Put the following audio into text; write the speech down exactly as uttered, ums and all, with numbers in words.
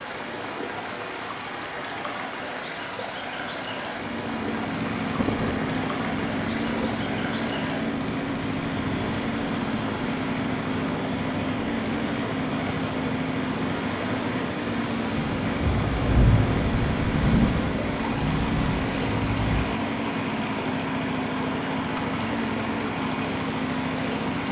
(no speech)